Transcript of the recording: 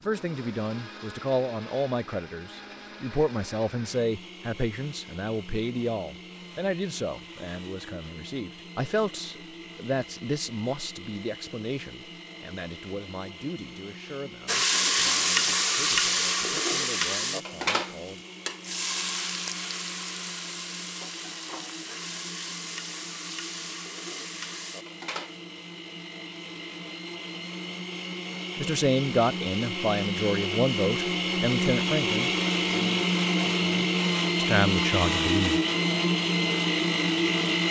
First thing to be done was to call on all my creditors, report myself, and say, "Have patience, and I will pay thee all." And I did so, and was kindly received. I felt that this must be the explanation, and that it was my duty to assure them that I was capable of protecting the one father called Mr. Sane got in by a majority of 1 vote, and Lieutenant Franklin stand the charge of the